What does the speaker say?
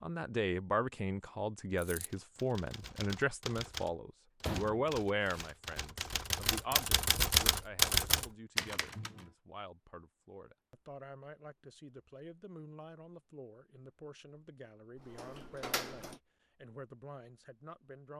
On that day, Barbicane called together his foremen and addressed them as follows. You are well aware, my friends, of the object with which I have assembled you together in this wild part of Florida. I thought I might like to see the play of the moonlight on the floor in the portion of the gallery beyond where I lay, and where the blinds had not been drawn.